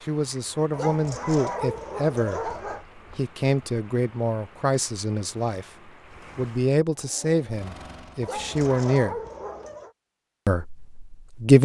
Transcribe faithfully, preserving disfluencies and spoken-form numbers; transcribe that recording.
She was the sort of woman who, if ever he came to a great moral crisis in his life, would be able to save him if she were near her, giving